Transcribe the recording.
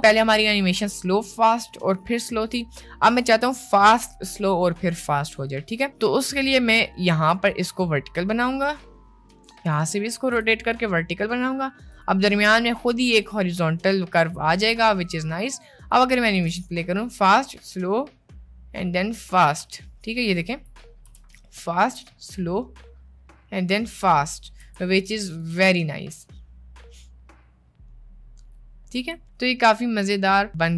पहले हमारी animation slow fast और फिर स्लो थी, अब मैं चाहता हूँ फास्ट स्लो और फिर फास्ट हो जाए, ठीक है। तो उसके लिए मैं यहाँ पर इसको वर्टिकल बनाऊंगा, यहाँ से भी इसको रोटेट करके वर्टिकल बनाऊंगा। अब दरमियान में खुद ही एक हॉरिजॉन्टल कर्व आ जाएगा विच इज़ नाइस। अब अगर मैं एनिमेशन प्ले करूँ fast slow and then fast, ठीक है, ये देखें fast slow and then fast which is very nice, ठीक है। तो ये काफ़ी मज़ेदार बन